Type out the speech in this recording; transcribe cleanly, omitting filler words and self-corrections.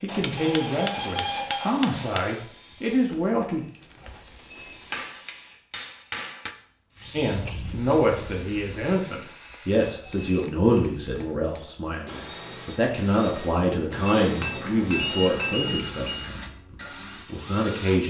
It contains rapidly. Homicide. It is well to... And knoweth that he is innocent. Yes, since you have knowingly, said Morrel, smiling. But that cannot apply to the time previous to our acquaintance, though. It was not occasioned